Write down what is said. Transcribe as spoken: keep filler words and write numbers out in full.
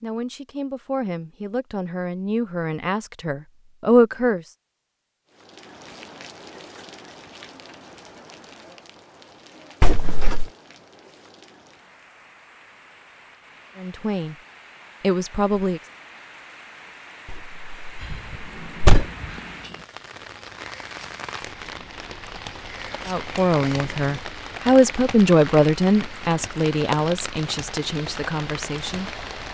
Now when she came before him, he looked on her and knew her and asked her, O accursed, and twain. It was probably about quarreling with her. How is Popenjoy, Brotherton? Asked Lady Alice, anxious to change the conversation.